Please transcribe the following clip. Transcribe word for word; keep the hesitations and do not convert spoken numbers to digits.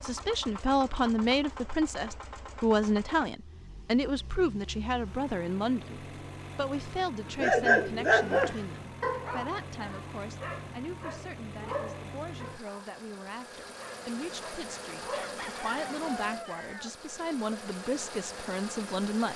Suspicion fell upon the maid of the princess, who was an Italian, and it was proved that she had a brother in London. But we failed to trace any connection between them. By that time, of course, I knew for certain that it was the Borgia Grove that we were after, and reached Pitt Street, a quiet little backwater just beside one of the briskest currents of London life.